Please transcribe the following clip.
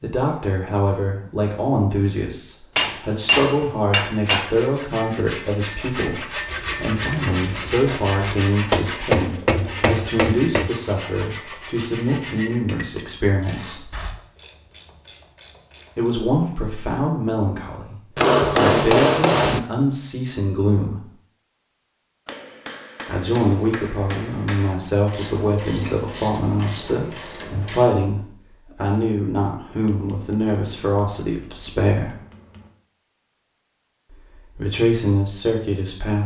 The Doctor, however, like all enthusiasts, had struggled hard to make a thorough convert of his pupil, and finally so far gained his point as to induce the sufferer to submit to numerous experiments. It was one of profound melancholy, unbearable and unceasing gloom. I joined the weaker party, arming myself with the weapons of a fallen officer, and fighting I knew not whom with the nervous ferocity of despair. Retracing a circuitous path